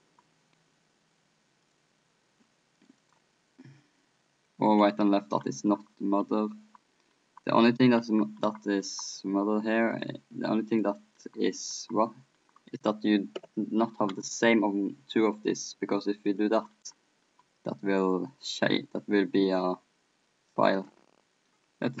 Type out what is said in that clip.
or right and left that is not mother. The only thing that is mother here, the only thing that is what is that you not have the same on two of this, because if you do that, that will be a file. Let